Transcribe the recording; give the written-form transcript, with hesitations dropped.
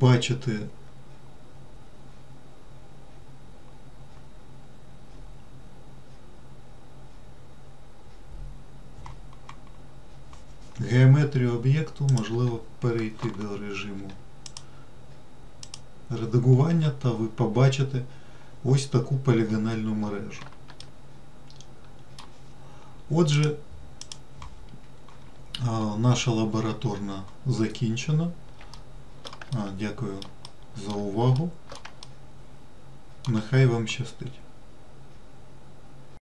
бачите геометрію об'єкту, можливо перейти до режиму редагування, та ви побачите ось таку полігональну мережу. Отже, наша лабораторна закінчена. Дякую за увагу. Нехай вам щастить.